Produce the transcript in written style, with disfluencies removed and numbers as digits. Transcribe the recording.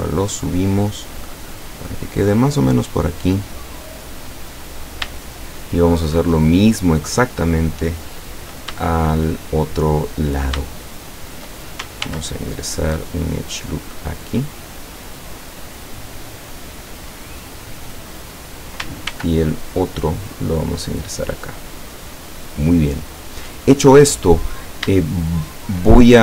Lo subimos para que quede más o menos por aquí. Y vamos a hacer lo mismo exactamente al otro lado. Vamos a ingresar un edge loop aquí. Y el otro lo vamos a ingresar acá. Muy bien. Hecho esto, voy a